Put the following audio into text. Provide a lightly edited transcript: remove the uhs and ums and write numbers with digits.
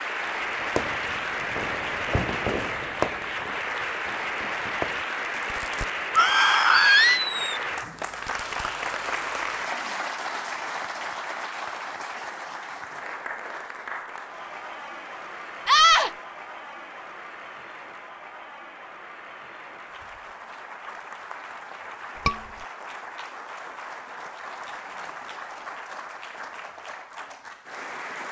(no speech)